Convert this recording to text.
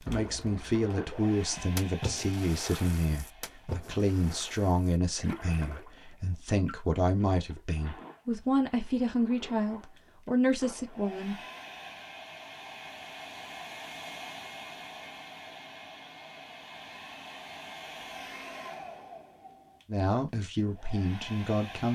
It makes me feel it worse than ever to see you sitting there, a clean, strong, innocent being, and think what I might have been. With one, I feed a hungry child, or nurse a sick woman. Now, if you repent and God comes,